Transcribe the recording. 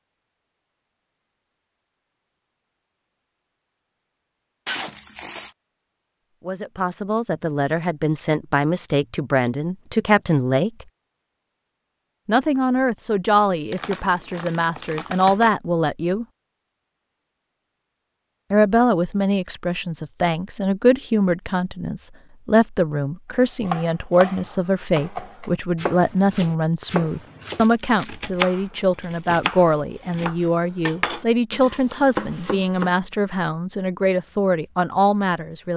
Was it possible that the letter had been sent by mistake to Brandon, to Captain Lake? Nothing on earth so jolly if your pastors and masters and all that will let you. Arabella, with many expressions of thanks and a good-humoured countenance, left the room, cursing the untowardness of her fate, which would let nothing run smooth. Some account to Lady Chiltern about Goarly and the URU, Lady Chiltern's husband being a master of hounds and a great authority on all matters relating